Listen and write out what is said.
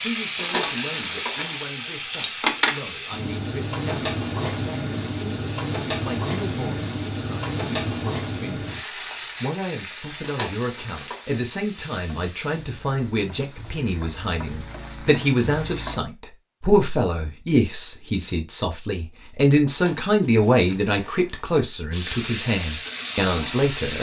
Who was going to know that anyway this up? No, I need to get my new While I had suffered on your account, at the same time I tried to find where Jack Penny was hiding, but he was out of sight. Poor fellow, yes, he said softly, and in so kindly a way that I crept closer and took his hand. Hours later,